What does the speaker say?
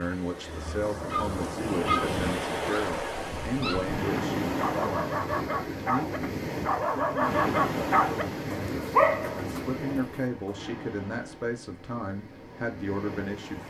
in which the sail upon the Zulu had been secured, and the way in which she and slipping her cable, she could in that space of time, had the order been issued